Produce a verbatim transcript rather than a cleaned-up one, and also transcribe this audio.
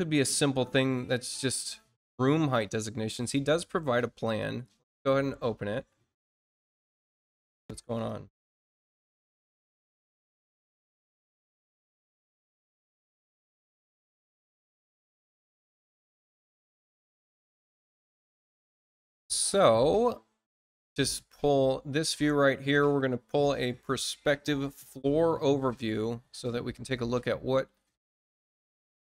Could be a simple thing that's just room height designations. He does provide a plan. Go ahead and open it. What's going on? So just pull this view right here. We're going to pull a perspective floor overview so that we can take a look at what